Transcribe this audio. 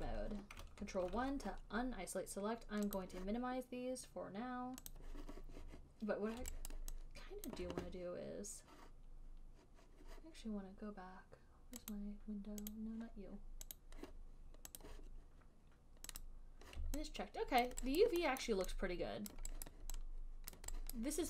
mode. Control 1 to unisolate select. I'm going to minimize these for now. But what I kind of do want to do is, I actually want to go back. Where's my window? No, not you. I just checked. Okay, the UV actually looks pretty good. This is